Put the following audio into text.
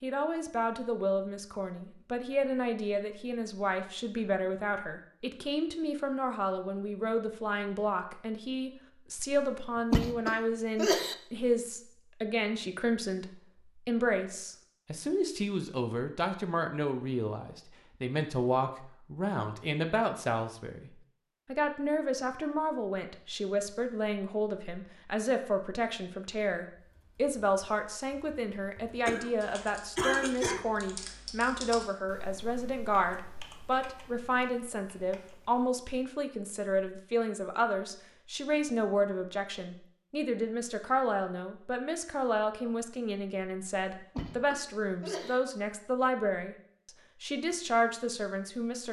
He'd always bowed to the will of Miss Corny, but he had an idea that he and his wife should be better without her. It came to me from Norhala when we rode the flying block, and he sealed upon me when I was in his, again she crimsoned, embrace. As soon as tea was over, Dr. Martineau realized they meant to walk round and about Salisbury. I got nervous after Marvel went, she whispered, laying hold of him, as if for protection from terror. Isabel's heart sank within her at the idea of that stern Miss Corny mounted over her as resident guard, but, refined and sensitive, almost painfully considerate of the feelings of others, she raised no word of objection. Neither did Mr. Carlyle know, but Miss Carlyle came whisking in again and said, "The best rooms, those next the library." She discharged the servants whom Mr.